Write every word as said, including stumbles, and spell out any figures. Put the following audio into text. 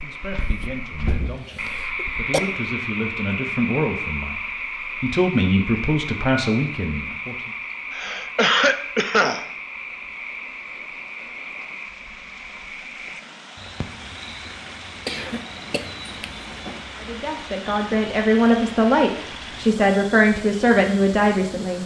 He's perfectly gentle and indulgent, but he looked as if he lived in a different world from mine. He told me he proposed to pass a week in what he... I did guess that God grant every one of us the light, she said, referring to a servant who had died recently.